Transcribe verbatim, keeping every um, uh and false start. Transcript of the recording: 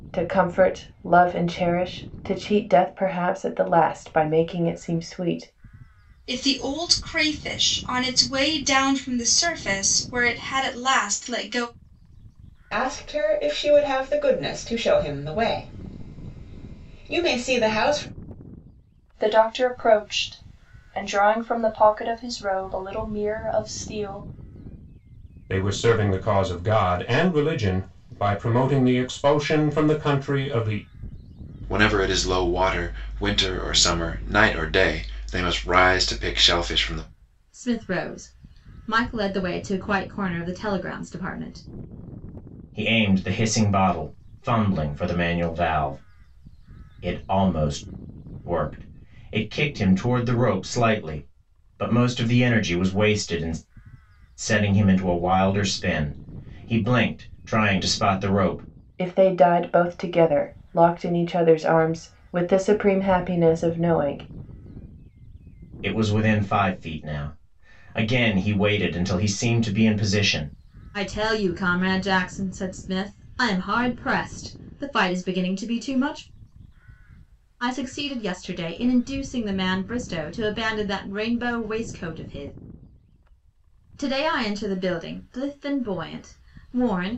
to comfort, love, and cherish, to cheat death perhaps at the last by making it seem sweet. If the old crayfish, on its way down from the surface, where it had at last let go, asked her if she would have the goodness to show him the way. You may see the house. The doctor approached, and drawing from the pocket of his robe a little mirror of steel, they were serving the cause of God and religion by promoting the expulsion from the country of the... Whenever it is low water, winter or summer, night or day, they must rise to pick shellfish from the... Smith rose. Mike led the way to a quiet corner of the telegrams department. He aimed the hissing bottle, fumbling for the manual valve. It almost worked. It kicked him toward the rope slightly, but most of the energy was wasted in setting him into a wilder spin. He blinked, trying to spot the rope. If they died both together, locked in each other's arms, with the supreme happiness of knowing. It was within five feet now. Again he waited until he seemed to be in position. I tell you, Comrade Jackson, said Smith, I am hard-pressed. The fight is beginning to be too much. I succeeded yesterday in inducing the man Bristow to abandon that rainbow waistcoat of his. Today I enter the building, blithe and buoyant, worn